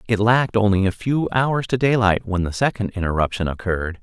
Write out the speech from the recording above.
It lacked only a few hours to daylight when the second interruption occurred,